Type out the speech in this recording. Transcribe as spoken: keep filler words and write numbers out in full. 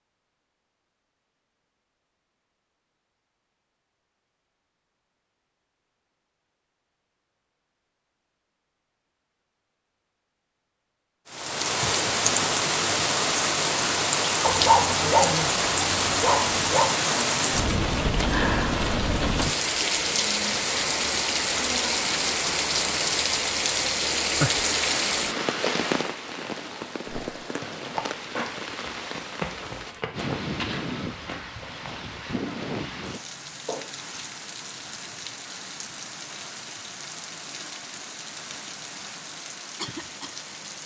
(no speech)